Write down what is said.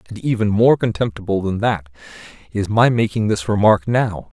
And even more contemptible than that is my making this remark now,